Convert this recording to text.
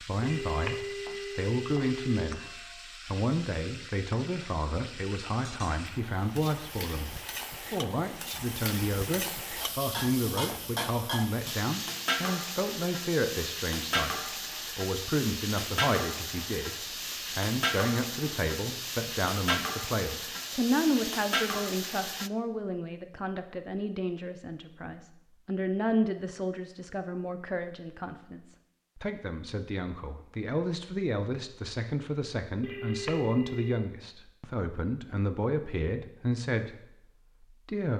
By and by, they all grew into men, and one day they told their father it was high time he found wives for them. "All right," returned the ogress, fastening the rope which Halfmoon let down, and felt no fear at this strange sight, or was prudent enough to hide it if he did, and going up to the table, sat down amongst the players. For none would hazardly entrust more willingly the conduct of any dangerous enterprise. Under none did the soldiers discover more courage and confidence. "Take them," said the uncle, "the eldest for the eldest, the second for the second, and so on to the youngest." The mouth opened, and the boy appeared, and said, "Dear